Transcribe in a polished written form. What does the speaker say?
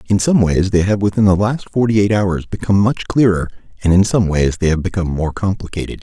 In some ways, they have within the last 48 hours become much clearer, and in some ways, they have become more complicated.